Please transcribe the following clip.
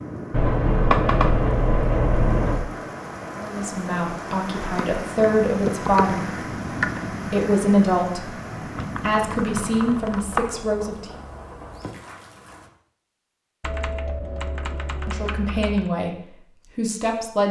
This mouth occupied a third of its body. It was an adult, as could be seen from the 6 rows of teeth. Companionway, whose steps led